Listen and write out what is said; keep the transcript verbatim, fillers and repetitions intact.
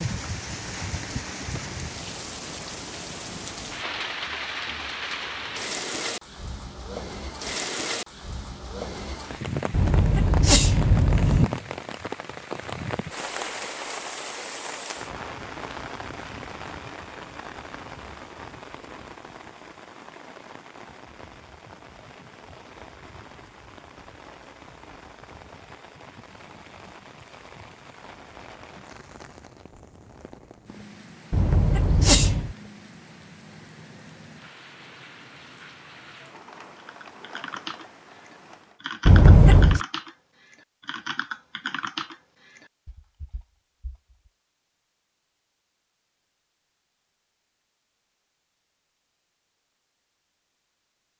(no speech)